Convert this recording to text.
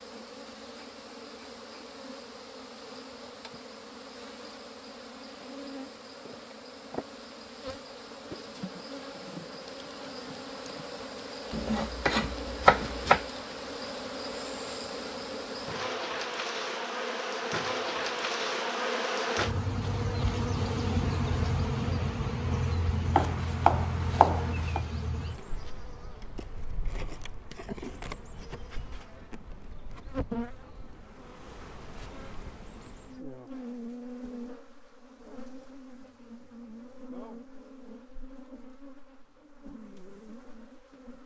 Ja.